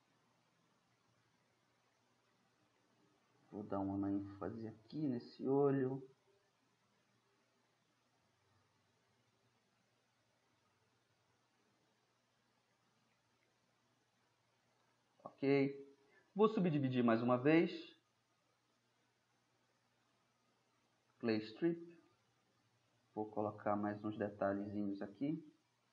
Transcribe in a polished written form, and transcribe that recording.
Vou dar uma ênfase aqui nesse olho. Ok. Vou subdividir mais uma vez. Clay Strip. Vou colocar mais uns detalhezinhos aqui.